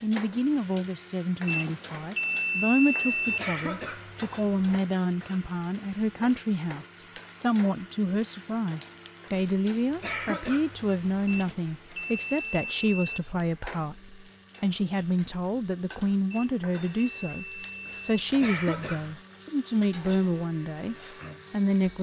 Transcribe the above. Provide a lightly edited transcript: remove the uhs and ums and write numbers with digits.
In the beginning of August 1785, Boehmer took Victoria to call on Madame Campan at her country house. Somewhat to her surprise, Gay d'Oliva appeared to have known nothing except that she was to play a part, and she had been told that the Queen wanted her to do so, so she was let go. To meet Boehmer one day, and the necklace